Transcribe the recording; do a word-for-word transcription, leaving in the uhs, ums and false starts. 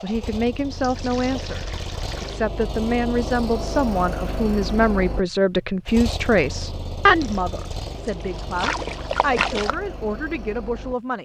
but he could make himself no answer, except that the man resembled someone of whom his memory preserved a confused trace. "And mother," said Big Cloud. "I killed her in order to get a bushel of money.